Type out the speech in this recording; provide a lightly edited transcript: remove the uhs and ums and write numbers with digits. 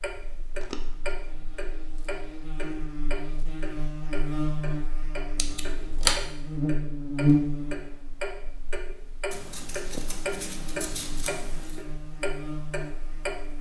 (no speech)